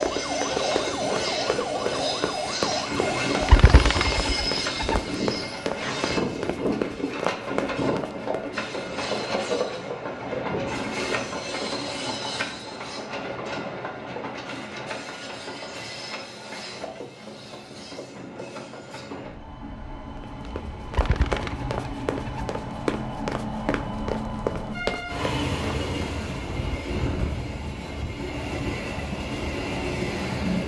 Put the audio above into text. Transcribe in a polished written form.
(no speech)